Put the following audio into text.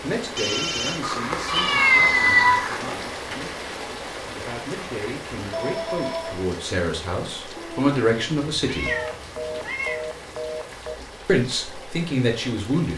Midday, let me see, about midday came a great boat towards Sarah's house from a direction of the city. The prince, thinking that she was wounded,